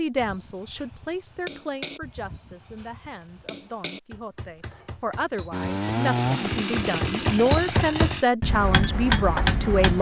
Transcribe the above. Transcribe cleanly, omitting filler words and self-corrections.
The damsel should place their claim for justice in the hands of Don Quixote, for otherwise nothing can be done, nor can the said challenge be brought to a